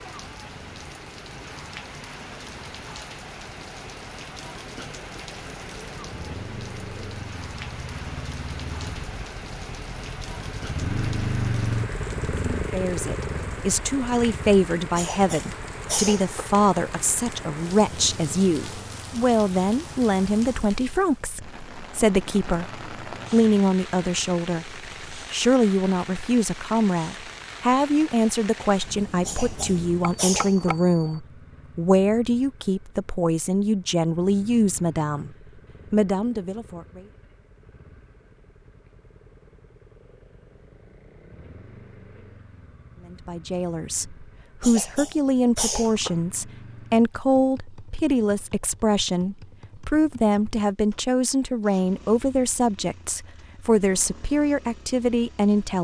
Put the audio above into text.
Bears it, is too highly favored by heaven to be the father of such a wretch as you. Well then, lend him the 20 francs, said the keeper, leaning on the other shoulder. Surely you will not refuse a comrade. Have you answered the question I put to you on entering the room? Where do you keep the poison you generally use, madame? Madame de Villefort raised. By jailers, whose Herculean proportions and cold, pitiless expression prove them to have been chosen to reign over their subjects for their superior activity and intelligence.